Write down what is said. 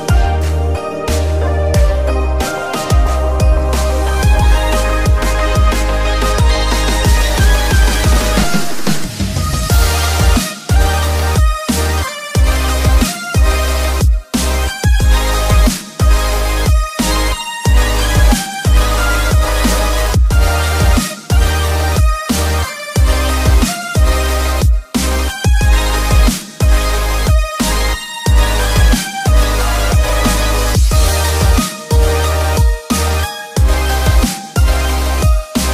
(no speech)